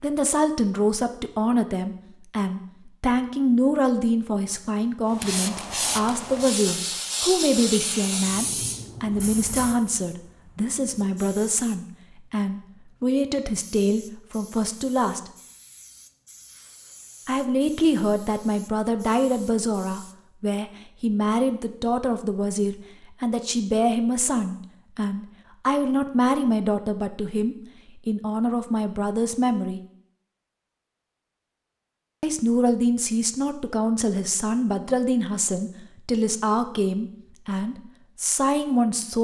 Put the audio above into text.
Then the Sultan rose up to honor them and, thanking Nur al-Din for his fine compliment, asked the Wazir, "Who may be this young man?" And the minister answered, "This is my brother's son," and related his tale from first to last. I have lately heard that my brother died at Basora, where he married the daughter of the Wazir, and that she bare him a son, and I will not marry my daughter but to him, in honor of my brother's memory. Nur al-Din ceased not to counsel his son Badr al-Din Hasan till his hour came, and, sighing once so